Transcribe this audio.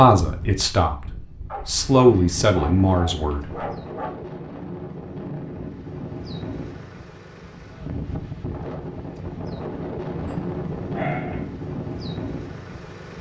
Plaza, it stopped, slowly settling Marsward.